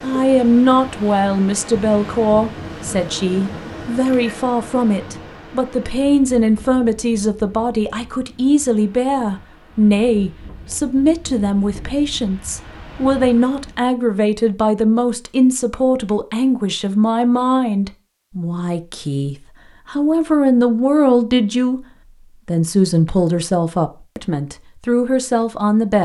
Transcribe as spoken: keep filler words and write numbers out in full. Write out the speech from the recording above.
"I am not well, Mister Belcour," said she. "Very far from it. But the pains and infirmities of the body I could easily bear, nay, submit to them with patience, were they not aggravated by the most insupportable anguish of my mind." "Why, Keith, however in the world did you—" Then Susan pulled herself up, threw herself on the bed,